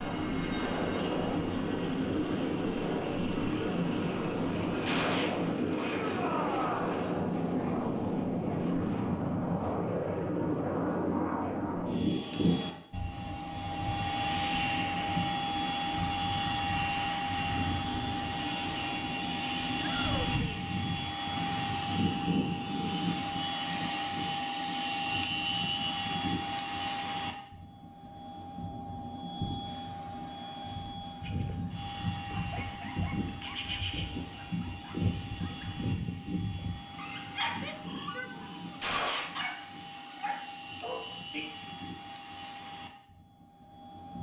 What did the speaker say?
(no speech)